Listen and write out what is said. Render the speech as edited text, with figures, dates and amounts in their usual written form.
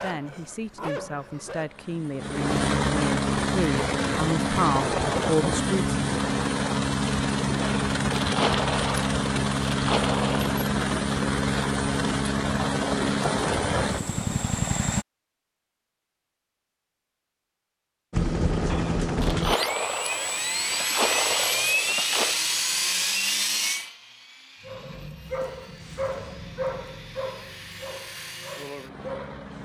Then he seated himself and stared keenly at the woman who, on his path, bore the scrutiny.